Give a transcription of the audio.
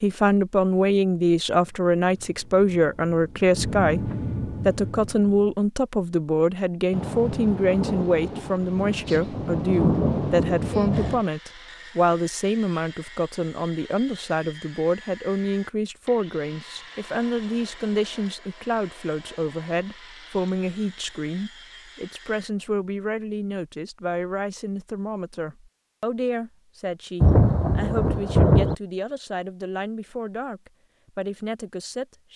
He found upon weighing these after a night's exposure under a clear sky that the cotton wool on top of the board had gained 14 grains in weight from the moisture or dew that had formed upon it, while the same amount of cotton on the underside of the board had only increased 4 grains. If under these conditions a cloud floats overhead, forming a heat screen, its presence will be readily noticed by a rise in the thermometer. "Oh dear," said she, "I hoped we should get to the other side of the line before dark, but if Nettegus said